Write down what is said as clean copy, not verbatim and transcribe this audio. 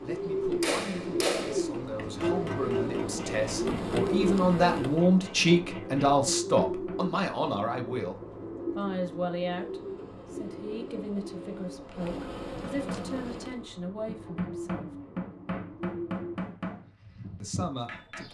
Let me put one little kiss on those homebrew lips, Tess, or even on that warmed cheek, and I'll stop. On my honour, I will. Fire's welly out, said he, giving it a vigorous poke, as if to turn attention away from himself. The summer